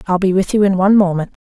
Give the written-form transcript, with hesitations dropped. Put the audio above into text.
I'll be with you in one moment.